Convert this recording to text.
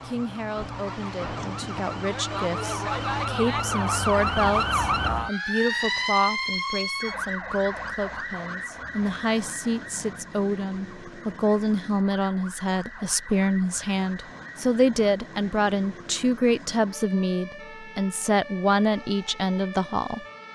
King Harold opened it and took out rich gifts, capes and sword belts, and beautiful cloth and bracelets and gold cloak pins. In the high seat sits Odin, a golden helmet on his head, a spear in his hand. So they did, and brought in 2 great tubs of mead, and set one at each end of the hall.